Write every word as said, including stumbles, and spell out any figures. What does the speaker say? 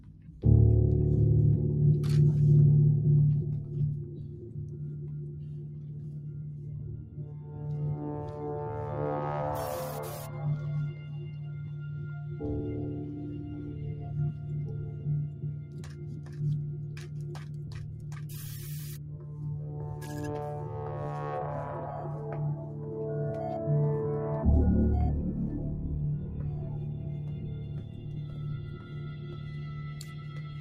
(no speech)